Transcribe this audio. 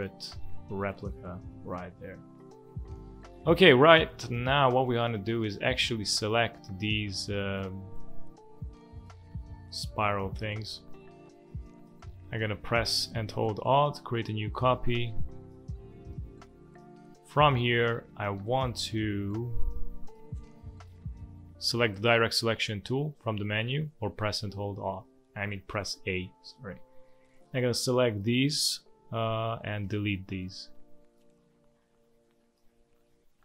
replica right there. Okay, right now what we're gonna do is actually select these spiral things. I'm gonna press and hold Alt, create a new copy. From here, I want to select the direct selection tool from the menu, or press and hold Alt. I mean press A, sorry. I'm gonna select these and delete these.